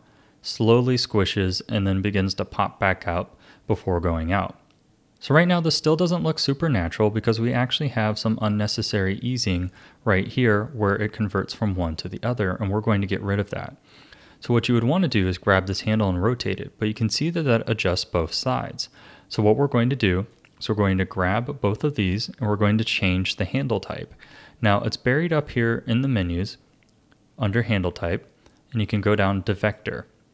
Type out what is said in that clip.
slowly squishes, and then begins to pop back out before going out. So right now this still doesn't look super natural because we actually have some unnecessary easing right here where it converts from one to the other, and we're going to get rid of that. So what you would want to do is grab this handle and rotate it, but you can see that that adjusts both sides. So what we're going to do is we're going to grab both of these and we're going to change the handle type. Now it's buried up here in the menus under handle type, and you can go down to vector.